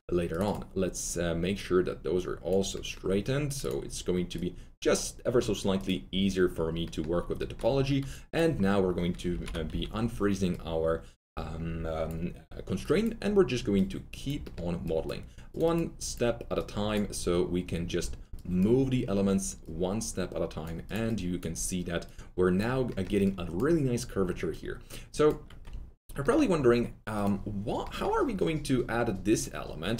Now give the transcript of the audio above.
later on. Let's make sure that those are also straightened, so it's going to be just ever so slightly easier for me to work with the topology. And now we're going to be unfreezing our constraint, and we're just going to keep on modeling one step at a time, so we can just move the elements one step at a time, and you can see that we're now getting a really nice curvature here. So you're probably wondering, how are we going to add this element